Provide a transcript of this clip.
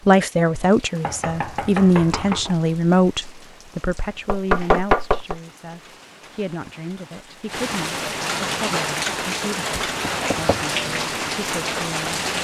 Life there without Teresa, even the intentionally remote, the perpetually renounced Teresa, he had not dreamed of it. He could not, or probably conceived of it. He could